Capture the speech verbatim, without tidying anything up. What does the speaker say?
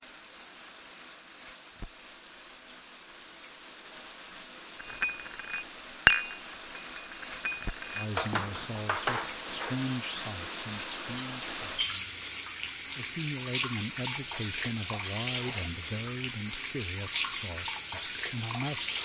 Rising ourselves with strange sights and strange sounds, accumulating an education of a wide and varied and curious sort, and I must